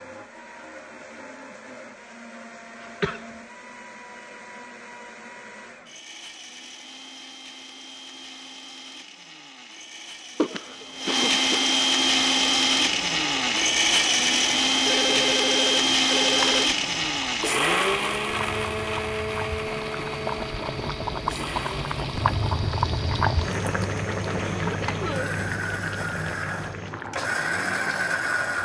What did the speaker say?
(no speech)